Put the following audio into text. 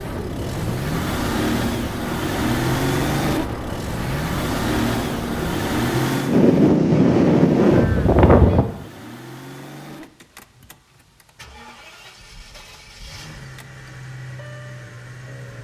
(no speech)